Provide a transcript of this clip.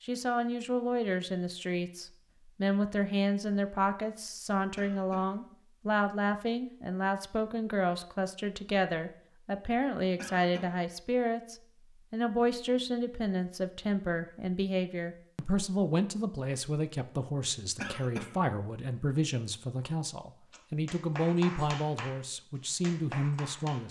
she saw unusual loiterers in the streets, men with their hands in their pockets sauntering along, loud laughing, and loud-spoken girls clustered together, apparently excited to high spirits, and a boisterous independence of temper and behavior. Percival went to the place where they kept the horses that carried firewood and provisions for the castle, and he took a bony piebald horse, which seemed to him the strongest